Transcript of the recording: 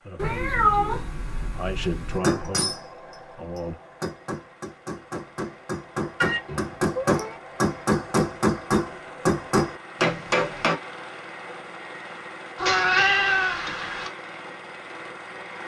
I should try home. Oh.